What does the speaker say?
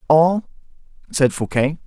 "All," said Fouquet.